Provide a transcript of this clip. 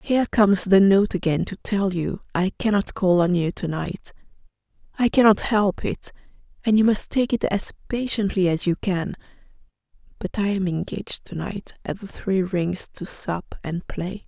Here comes the note again to tell you I cannot call on you tonight. I cannot help it, and you must take it as patiently as you can. But I am engaged tonight at the 3 Rings to sup and play.